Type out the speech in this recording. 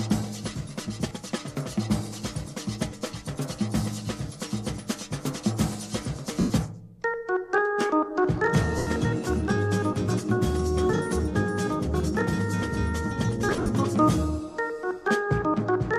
(no speech)